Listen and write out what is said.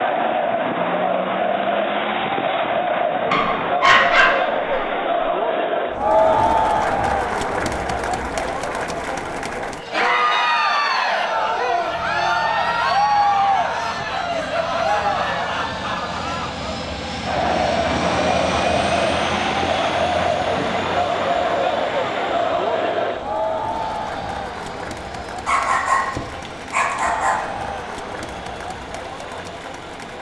(no speech)